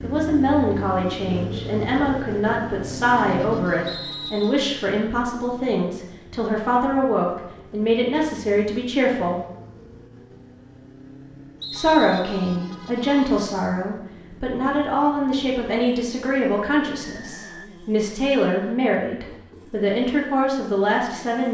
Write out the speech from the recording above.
It was a melancholy change, and Emma could not but sigh over it, and wish for impossible things, till her father awoke, and made it necessary to be cheerful. Sorrow came, a gentle sorrow, but not at all in the shape of any disagreeable consciousness. Miss Taylor married. With the intercourse of the last 7